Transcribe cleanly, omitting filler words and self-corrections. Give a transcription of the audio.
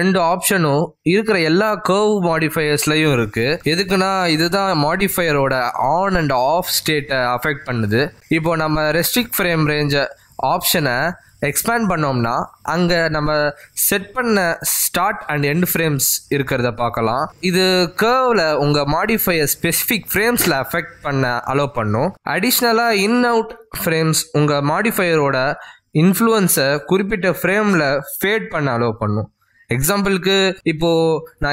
ரெண்டு ஆப்ஷனும் இருக்கிற எல்லா கர்வ் மாடிஃபையர்ஸ்லயும் இருக்கு. எதுக்குன்னா இதுதான் மாடிஃபையரோட ஆன் அண்ட் ஆஃப் ஸ்டேட்டை அஃபெக்ட் பண்ணுது. இப்போ நம்ம ரெஸ்ட்ரிக்ட் ஃப்ரேம் ரேஞ்ச் ஆப்ஷனை எக்ஸ்பேண்ட் பண்ணோம்னா அங்கே நம்ம செட் பண்ண ஸ்டார்ட் அண்ட் எண்ட் ஃப்ரேம்ஸ் இருக்கிறத பார்க்கலாம். இது கர்வ்ல உங்கள் மாடிஃபையர் ஸ்பெசிஃபிக் ஃப்ரேம்ஸில் அஃபெக்ட் பண்ண அலோவ் பண்ணும். அடிஷ்னலாக இன் அவுட் ஃப்ரேம்ஸ் உங்கள் மாடிஃபையரோட இன்ஃப்ளூயன்ஸை குறிப்பிட்ட ஃப்ரேமில் ஃபேட் பண்ண அலோவ் பண்ணும். எக்ஸாம்பிளுக்கு இப்போது நான்